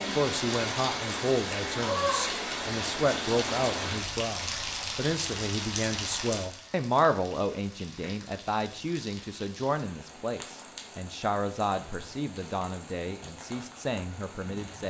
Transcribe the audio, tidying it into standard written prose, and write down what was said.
First he went hot and cold by turns, and the sweat broke out on his brow, but instantly he began to swell. I marvel, O ancient dame, at thy choosing to sojourn in this place. And Shahrazad perceived the dawn of day and ceased saying her permitted say.